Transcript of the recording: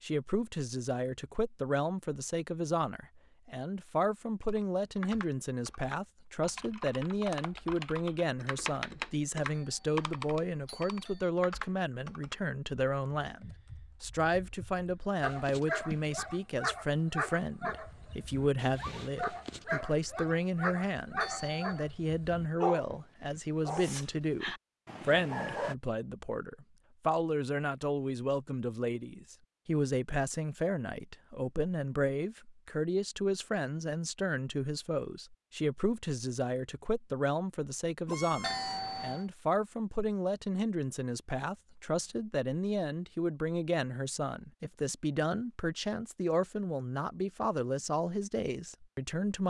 She approved his desire to quit the realm for the sake of his honor, and, far from putting let and hindrance in his path, trusted that in the end he would bring again her son. These, having bestowed the boy in accordance with their lord's commandment, returned to their own land. Strive to find a plan by which we may speak as friend to friend, if you would have me live. He placed the ring in her hand, saying that he had done her will, as he was bidden to do. "Friend," replied the porter, "fowlers are not always welcomed of ladies." He was a passing fair knight, open and brave, courteous to his friends and stern to his foes. She approved his desire to quit the realm for the sake of his honor, and, far from putting let and hindrance in his path, trusted that in the end he would bring again her son. If this be done, perchance the orphan will not be fatherless all his days. Return to my